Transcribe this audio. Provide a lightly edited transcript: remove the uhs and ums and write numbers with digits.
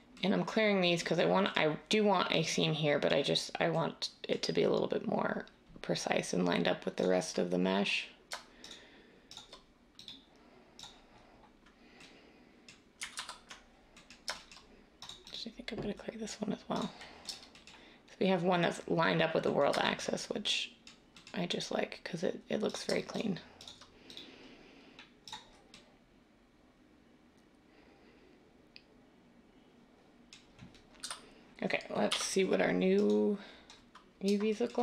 And I'm clearing these because I do want a seam here, but I want it to be a little bit more precise and lined up with the rest of the mesh. I think I'm going to clear this one as well. So we have one that's lined up with the world axis, which I just like because it looks very clean. Okay, let's see what our new UVs look like.